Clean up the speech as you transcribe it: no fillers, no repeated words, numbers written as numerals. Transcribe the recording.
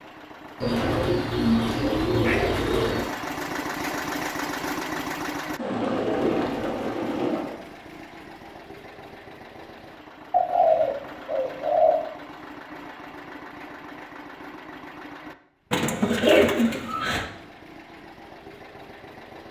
(no speech)